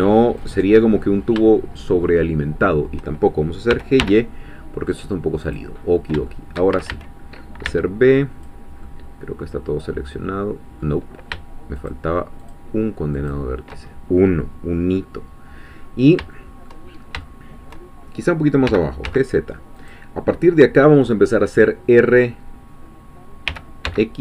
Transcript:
No sería como que un tubo sobrealimentado. Y tampoco vamos a hacer GY porque esto está un poco salido. Okidoki. Ahora sí. Voy a hacer B. Creo que está todo seleccionado. No. Me faltaba un condenado vértice. Un hito. Y quizá un poquito más abajo. GZ. A partir de acá vamos a empezar a hacer RX.